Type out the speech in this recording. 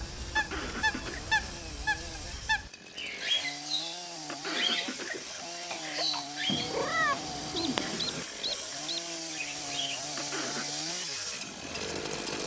(no speech)